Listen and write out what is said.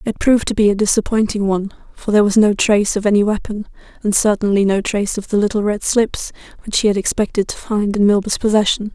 It proved to be a disappointing one, for there was no trace of any weapon, and certainly no trace of the little red slips which he had expected to find in Milburgh's possession.